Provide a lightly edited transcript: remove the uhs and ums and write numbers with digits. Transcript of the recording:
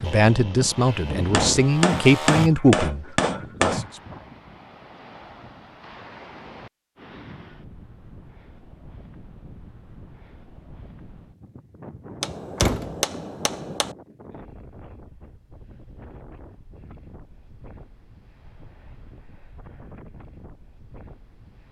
The band had dismounted and were singing, capering, and whooping.